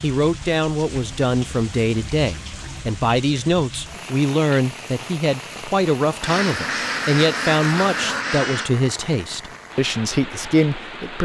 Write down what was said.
He wrote down what was done from day to day, and by these notes, we learn that he had quite a rough time of it, and yet found much that was to his taste. Conditions heat the skin, it